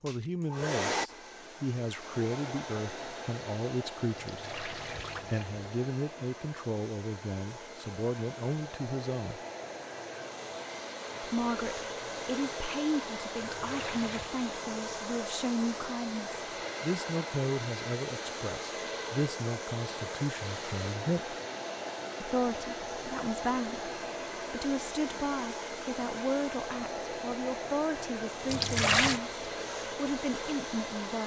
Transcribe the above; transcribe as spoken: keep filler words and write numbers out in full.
For the human race, he has created the earth and all its creatures, and has given it a control over them subordinate only to his own. Margaret, it is painful to think I can never thank those who have shown you kindness. This no code has ever expressed. This no constitution can admit. Authority, that was valid. But to have stood by, without word or act, while the authority was brutally used, would have been infinitely worse.